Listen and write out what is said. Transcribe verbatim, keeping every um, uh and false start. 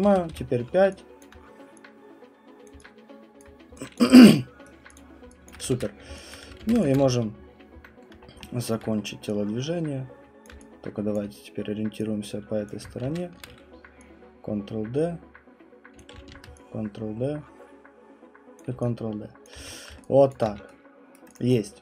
Теперь пять. Супер. Ну и можем закончить телодвижение. Только давайте теперь ориентируемся по этой стороне. контрол-D, контрол-D и контрол-D. Вот так. Есть.